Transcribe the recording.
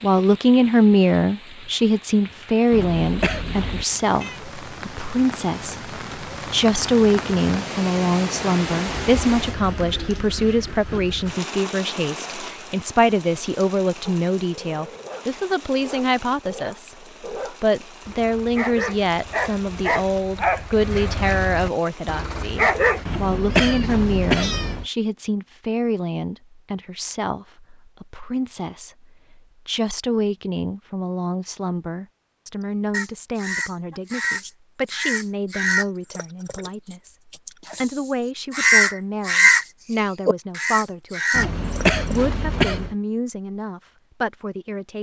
While looking in her mirror, she had seen fairyland and herself, a princess, just awakening from a long slumber. This much accomplished, he pursued his preparations in feverish haste. In spite of this, he overlooked no detail. This is a pleasing hypothesis. But there lingers yet some of the old, goodly terror of orthodoxy. While looking in her mirror, she had seen fairyland and herself, a princess, just awakening from a long slumber. Customer known to stand upon her dignity, but she made them no return in politeness. And the way she would order Mary, now there was no father to offend, would have been amusing enough, but for the irritation